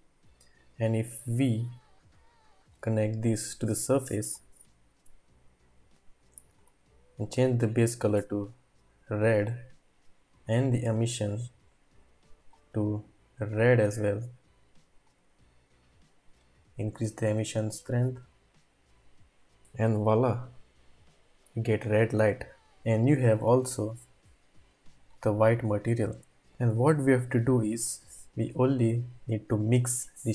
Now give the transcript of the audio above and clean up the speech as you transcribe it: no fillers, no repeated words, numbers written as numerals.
And if we connect this to the surface and change the base color to red and the emission to red as well, increase the emission strength, and voila, you get red light. And you have also the white material. And what we have to do is we only need to mix the